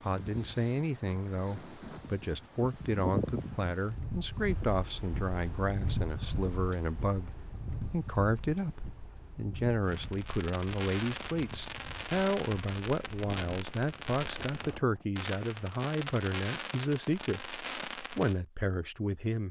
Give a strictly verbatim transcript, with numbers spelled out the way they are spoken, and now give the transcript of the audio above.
Pod didn't say anything, though, but just forked it onto the platter and scraped off some dry grass and a sliver and a bug, and carved it up, and generously put it on the ladies' plates. How or by what wiles that fox got the turkeys out of the high butternut is a secret, one that perished with him.